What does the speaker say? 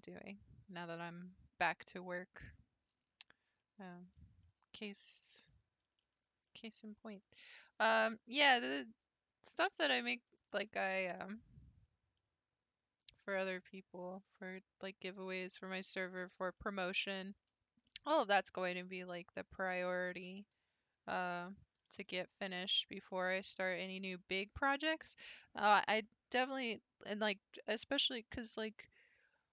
doing now that I'm back to work. Case in point. Yeah, the stuff that I make, like for other people, for like giveaways for my server, for promotion, all of that's going to be like the priority to get finished before I start any new big projects. I definitely, and like especially because like